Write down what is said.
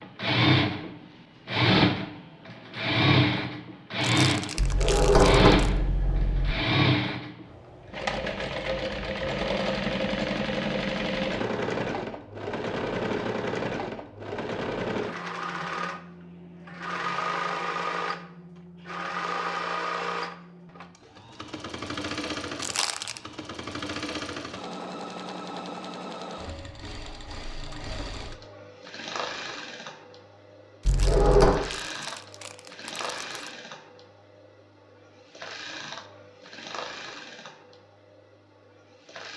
(no speech)